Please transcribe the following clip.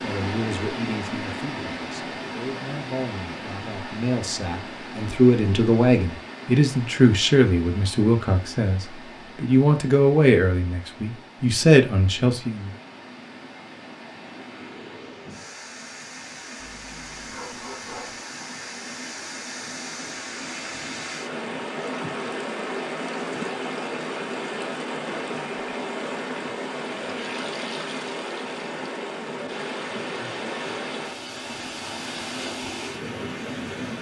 The mules were eating from their fingernails. Old man Bowman brought out the mail sack and threw it into the wagon. It isn't true, surely, what Mr. Wilcox says, but you want to go away early next week. You said on Chelsea...